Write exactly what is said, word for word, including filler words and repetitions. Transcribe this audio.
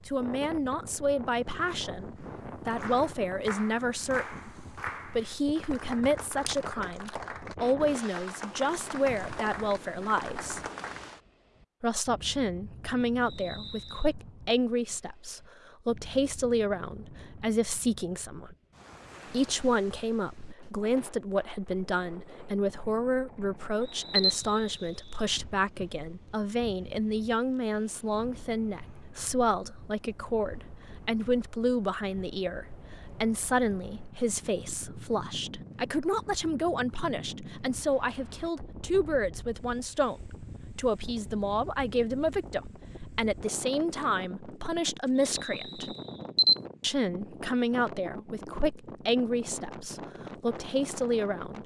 To a man not swayed by passion, that welfare is never certain, but he who commits such a crime always knows just where that welfare lies. Rostopchín, coming out there with quick, angry steps, looked hastily around, as if seeking someone. Each one came up, glanced at what had been done, and with horror, reproach, and astonishment pushed back again. A vein in the young man's long, thin neck swelled like a cord, and went blue behind the ear, and suddenly his face flushed. "I could not let him go unpunished, and so I have killed two birds with one stone. To appease the mob, I gave them a victim, and at the same time punished a miscreant." Chin, coming out there with quick, angry steps, looked hastily around,